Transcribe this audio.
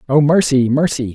Oh, mercy, mercy!